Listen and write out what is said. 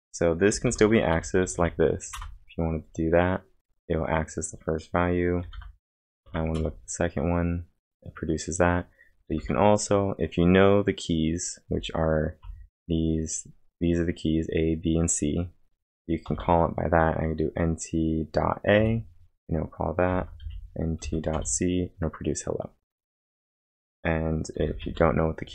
So this can still be accessed like this. If you wanted to do that, it will access the first value. I want to look at the second one, it produces that. But you can also, if you know the keys, which are these are the keys A, B, and C, you can call it by that. I can do nt.a, and it'll call that, nt.c, and it'll produce hello. And if you don't know what the